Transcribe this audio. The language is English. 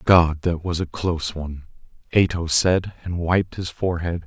God, that was a close one, Ato said, and wiped his forehead.